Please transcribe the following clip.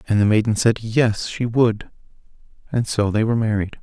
And the maiden said yes, she would. And so they were married.